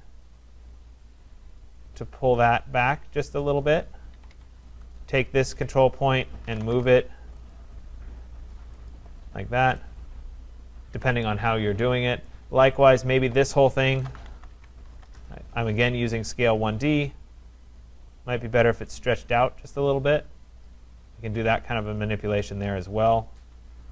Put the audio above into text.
to pull that back just a little bit. Take this control point and move it like that, depending on how you're doing it. Likewise, maybe this whole thing, I'm again using scale 1D. Might be better if it's stretched out just a little bit. You can do that kind of a manipulation there as well.